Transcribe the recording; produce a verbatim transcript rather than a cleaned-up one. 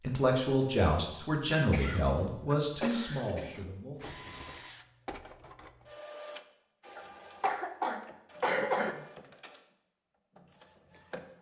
intellectual jousts were generally held, was too small for the multitude.